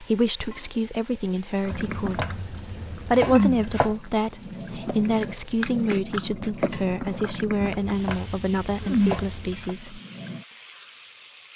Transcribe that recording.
He wished to excuse everything in her if he could, but it was inevitable that, in that excusing mood, he should think of her as if she were an animal of another and feebler species.